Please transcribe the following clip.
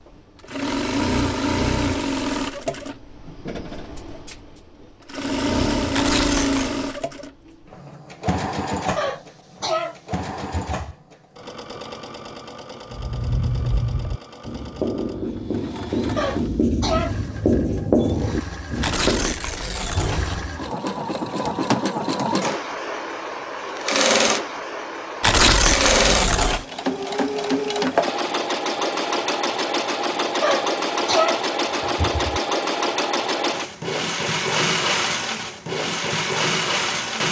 (no speech)